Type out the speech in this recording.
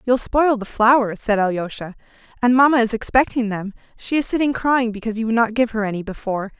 "You'll spoil the flowers," said Alyosha. "And Mama is expecting them. She is sitting crying because you would not give her any before.